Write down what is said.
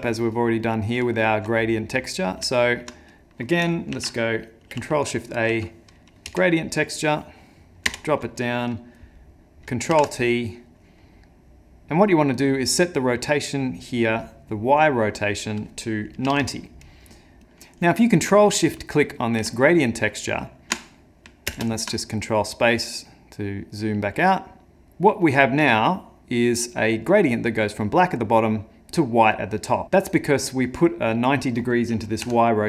as we've already done here with our gradient texture. So again, let's go Control-Shift-A, gradient texture, drop it down, Control-T, and what you want to do is set the rotation here, the Y rotation, to 90. Now if you Control-Shift-Click on this gradient texture, and let's just Control-Space to zoom back out, what we have now is a gradient that goes from black at the bottom to white at the top. That's because we put 90 degrees into this Y rotation.